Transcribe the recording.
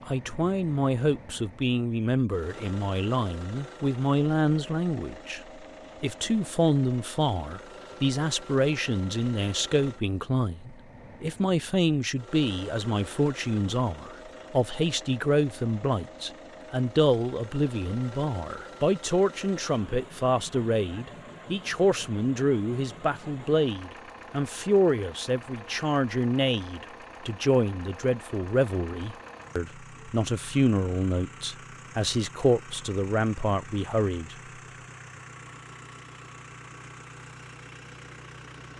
I twine my hopes of being remembered in my line with my land's language. If too fond and far, these aspirations in their scope incline. If my fame should be, as my fortunes are, of hasty growth and blight, and dull oblivion bar. By torch and trumpet fast arrayed, each horseman drew his battle blade, and furious every charger neighed, to join the dreadful revelry. Not a funeral note, as his corpse to the rampart we hurried.